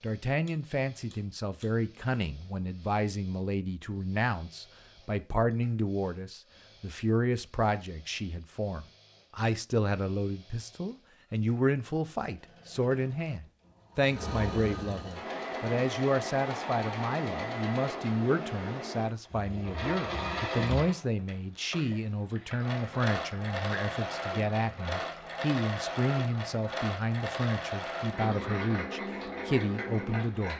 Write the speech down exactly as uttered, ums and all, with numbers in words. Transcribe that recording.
D'Artagnan fancied himself very cunning when advising Milady to renounce, by pardoning De Wardes, the furious project she had formed. I still had a loaded pistol, and you were in full fight, sword in hand. Thanks, my brave lover, but as you are satisfied of my love, you must in your turn satisfy me of yours. At the noise they made, she in overturning the furniture in her efforts to get at him, he in screening himself behind the furniture to keep out of her reach, Kitty opened the door.